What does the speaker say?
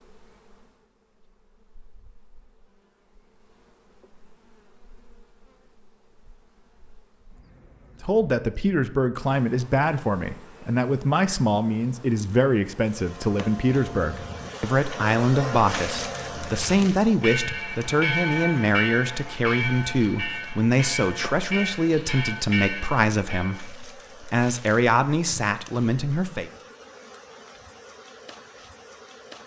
Told that the Petersburg climate is bad for me, and that with my small means it is very expensive to live in Petersburg. Favorite island of Bacchus, the same that he wished the Tyrrhenian mariners to carry him to, when they so treacherously attempted to make prize of him. As Ariadne sat lamenting her fate,